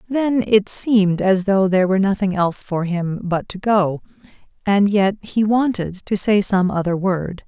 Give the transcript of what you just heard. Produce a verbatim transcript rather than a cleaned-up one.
Then it seemed as though there were nothing else for him but to go, and yet he wanted to say some other word.